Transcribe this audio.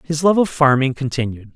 His love of farming continued.